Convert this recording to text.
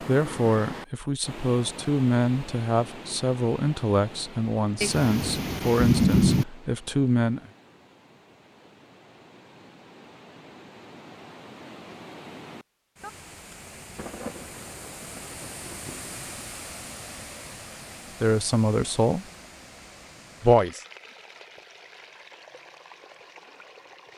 Therefore, if we suppose two men to have several intellects and one sense, for instance, if two men there is some other soul? Voice.